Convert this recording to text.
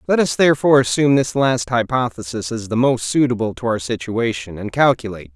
Let us therefore assume this last hypothesis is the most suitable to our situation and calculate